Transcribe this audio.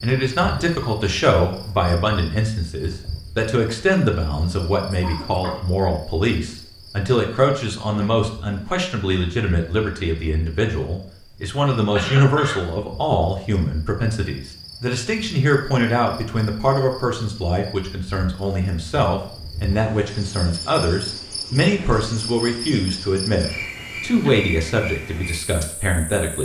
And it is not difficult to show, by abundant instances, that to extend the bounds of what may be called moral police until it crouches on the most unquestionably legitimate liberty of the individual is one of the most universal of all human propensities. The distinction here pointed out between the part of a person's life which concerns only himself and that which concerns others, many persons will refuse to admit. Too weighty a subject to be discussed parenthetically.